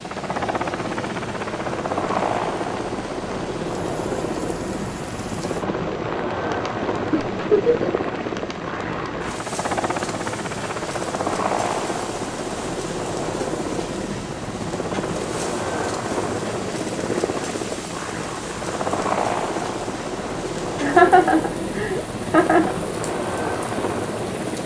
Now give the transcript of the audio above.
(no speech)